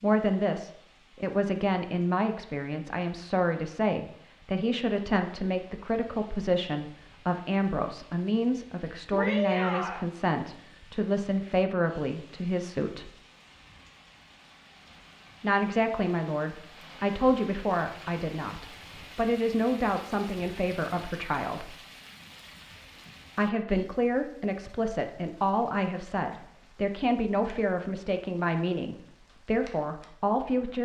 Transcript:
More than this, it was again, in my experience, I am sorry to say, that he should attempt to make the critical position of Ambrose a means of extorting Naomi's consent to listen favorably to his suit. Not exactly, my lord. I told you before I did not, but it is no doubt something in favor of her child. I have been clear and explicit in all I have said. There can be no fear of mistaking my meaning. Therefore, all future